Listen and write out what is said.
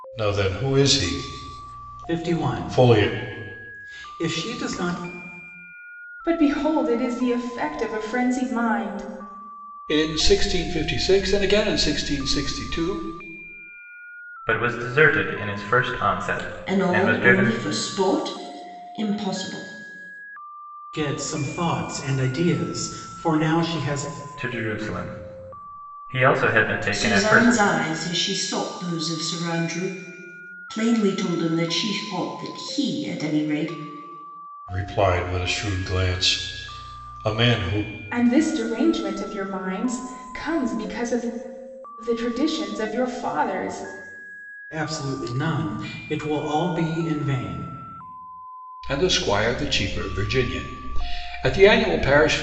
Now then, who is he? 51. Folia. If she does not... But behold, it is the effect of a frenzied mind. In 1656, and again in 1662. But was deserted in its first onset, and was driven... only for sport? Impossible. Get some thoughts and ideas, for now she has... To Jerusalem. He also had been taken at first... Suzanne's eyes, as she sought those of Sir Andrew, plainly told him that she thought that he, at any rate... replied with a shrewd glance, a man who... And this derangement of your minds comes because of the traditions of your fathers. Absolutely none. It will all be in vain. And the squire the cheaper, Virginian. At the annual parish